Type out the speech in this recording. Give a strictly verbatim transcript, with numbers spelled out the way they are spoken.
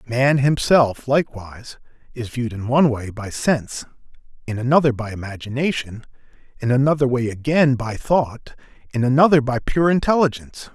Man himself, likewise, is viewed in one way by sense, in another by imagination, in another way again by thought, in another by pure intelligence.